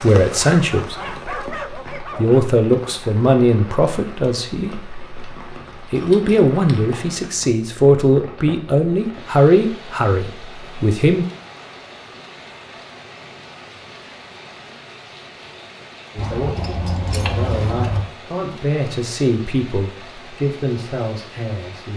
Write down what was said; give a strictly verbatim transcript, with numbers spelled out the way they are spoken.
Where at Sancho's, the author looks for money and profit, does he? It will be a wonder if he succeeds, for it will be only hurry, hurry with him. I can't bear to see people give themselves airs.